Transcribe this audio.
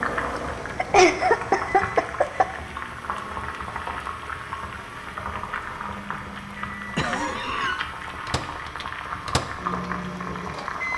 (no speech)